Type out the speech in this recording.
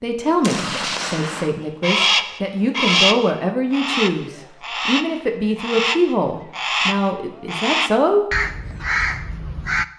"They tell me," said St. Nicholas, "that you can go wherever you choose, even if it be through a keyhole. Now, is that so?"